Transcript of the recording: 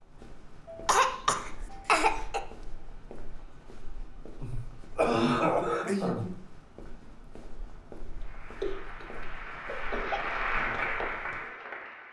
(no speech)